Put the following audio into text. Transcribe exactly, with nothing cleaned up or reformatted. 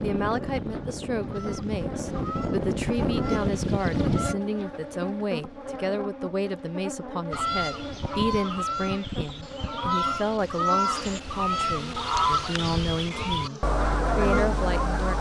The Amalekite met the stroke with his mace, but the tree beat down his guard, and descending with its own weight, together with the weight of the mace upon his head, beat in his brain pan, and he fell like a long-stemmed palm tree with the all-knowing king, creator of light and